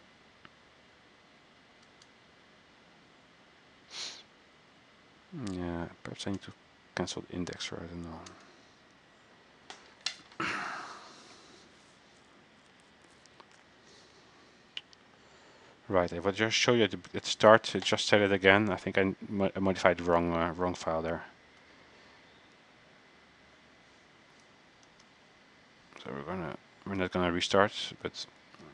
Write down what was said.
Yeah, perhaps I need to cancel the indexer, I don't know. Right, I will just show you at the start, just said it again. I think I modified the wrong file there. So we're not gonna restart, but